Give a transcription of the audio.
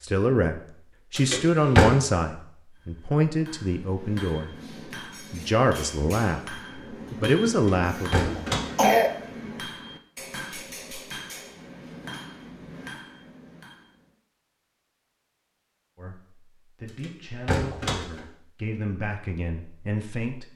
Still erect, she stood on one side and pointed to the open door. Jarvis laughed, but it was a laugh of the deep channel of the river gave them back again, and faint